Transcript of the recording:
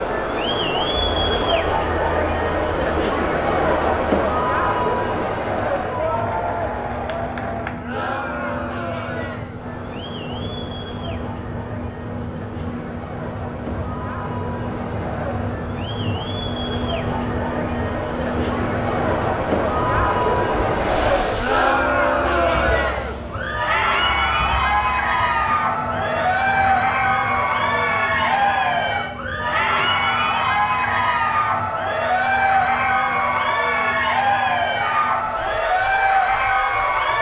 (no speech)